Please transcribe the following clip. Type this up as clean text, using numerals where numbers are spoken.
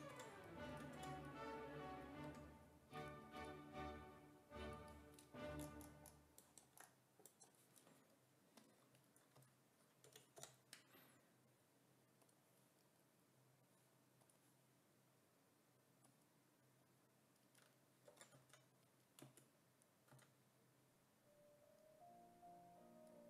(no speech)